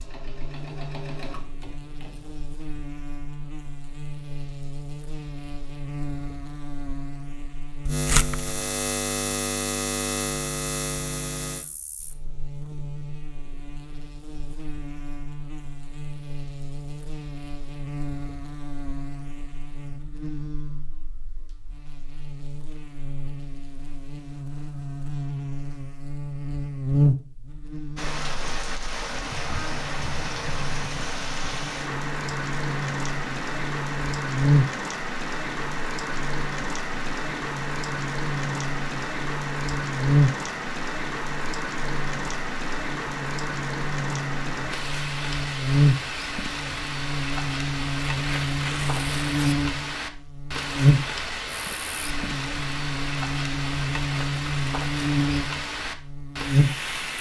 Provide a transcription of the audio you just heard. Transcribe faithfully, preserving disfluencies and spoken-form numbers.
(no speech)